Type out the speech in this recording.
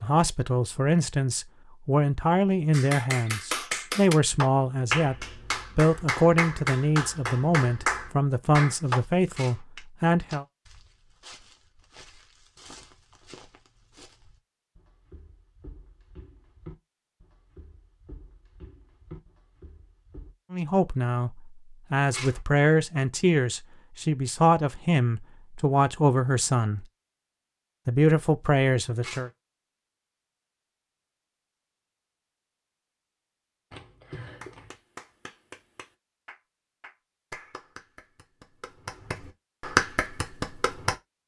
Hospitals, for instance, were entirely in their hands. They were small as yet, built according to the needs of the moment from the funds of the faithful, and helped. Only hope now, as with prayers and tears she besought of Him to watch over her Son. The beautiful prayers of the Church.